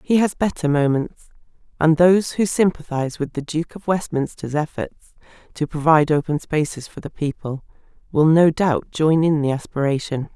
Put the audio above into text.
He has better moments, and those who sympathise with the Duke of Westminster's efforts to provide open spaces for the people will no doubt join in the aspiration.